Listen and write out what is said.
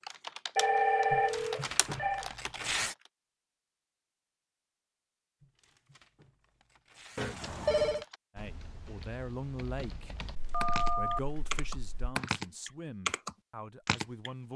Or there along the lake, where goldfishes dance and swim, out as with one voice.